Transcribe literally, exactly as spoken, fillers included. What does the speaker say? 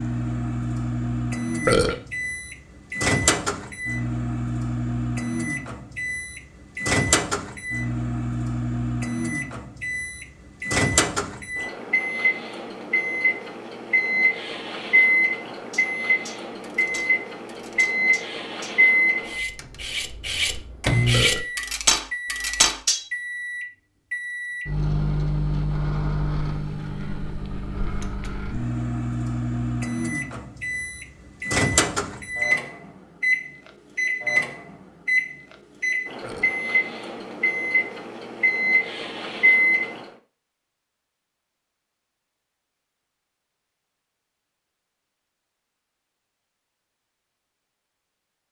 (no speech)